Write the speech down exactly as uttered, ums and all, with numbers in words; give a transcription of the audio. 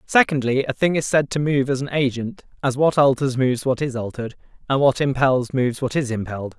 Secondly, a thing is said to move as an agent, as what alters moves what is altered, and what impels moves what is impelled.